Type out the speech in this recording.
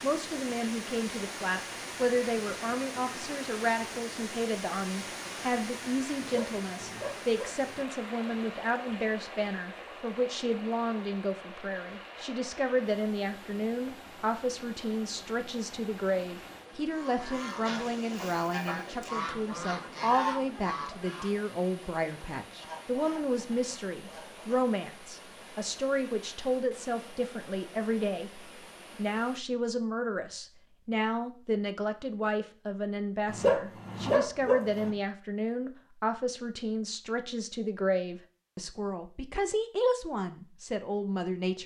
Most of the men who came to the flat, whether they were army officers or radicals who hated the army, had the easy gentleness, the acceptance of women without embarrassed banter, for which she had longed in Gopher Prairie. She discovered that in the afternoon, office routine stretches to the grave. Peter left him grumbling and growling and chuckled to himself all the way back to the dear old briar patch. The woman was mystery, romance, a story which told itself differently every day. Now she was a murderess, now the neglected wife of an ambassador. She discovered that in the afternoon, office routine stretches to the grave. The squirrel, because he is one, said Old Mother Nature.